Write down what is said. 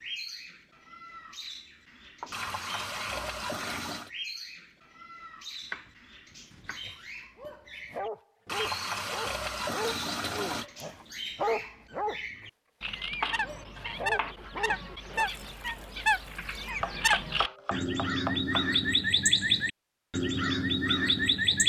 (no speech)